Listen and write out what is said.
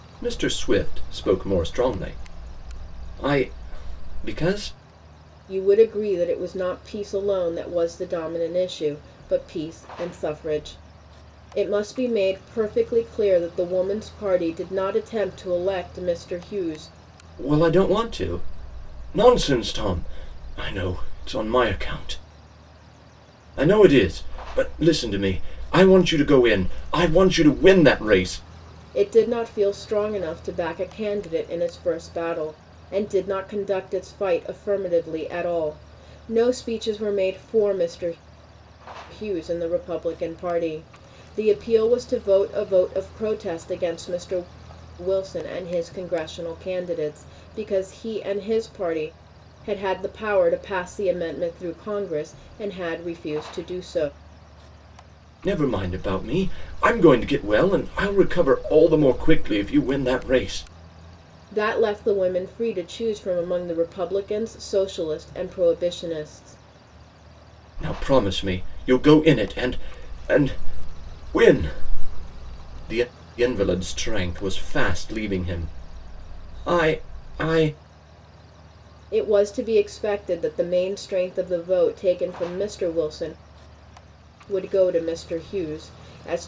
Mr. Swift spoke more strongly. Because... You would agree that it was not peace alone that was the dominant issue, but peace and suffrage. It must be made perfectly clear that the Woman's Party did not attempt to elect Mr. Hughes. Well, I don't want to. Nonsense, Tom. I know, it's on my account. I know it is, but listen to me. I want you to go in. I want you to win that race. It did not feel strong enough to back a candidate in its first battle, and did not conduct its fight affirmatively at all. No speeches were made for Mr. Hughes in the Republican Party. The appeal was to vote a vote of protest against Mr. Wilson and his congressional candidates, because he and his party had had the power to pass the amendment through Congress and had refused to do so. Never mind about me. I'm going to get well, and I'll recover all the more quickly if you win that race. That left the women free to choose from among the Republicans, Socialists, and Prohibitionists. Now promise me you'll go in it and win. The invalid's strength was fast leaving him. It was to be expected that the main strength of the vote taken from Mr. Wilson would go to Mr. Hughes, as